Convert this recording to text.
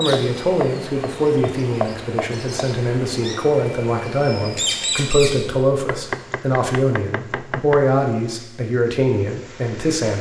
The Aetolians, who before the Athenian expedition had sent an embassy to Corinth and Lacedaemon, composed of Telephus, an Ophionian, Boreades, a Eurytanian, and Tisander,